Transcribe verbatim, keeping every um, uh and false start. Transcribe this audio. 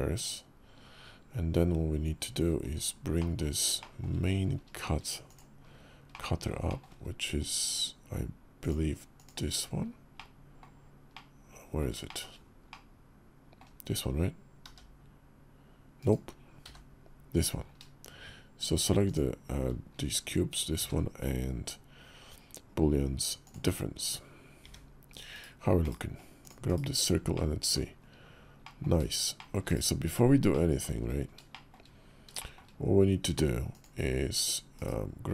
And then what we need to do is bring this main cut cutter up, which is, I believe, this one. Where is it? This one, right? Nope. This one. So select the uh, these cubes, this one, and Boolean's difference. How are we looking? Grab this circle and let's see. Nice. Okay, so before we do anything, right, what we need to do is um,